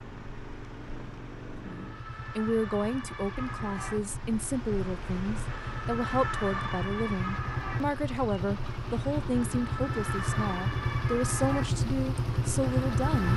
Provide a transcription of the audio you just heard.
And we are going to open classes in simple little things that will help toward better living. Margaret, however, the whole thing seemed hopelessly small. There was so much to do, so little done.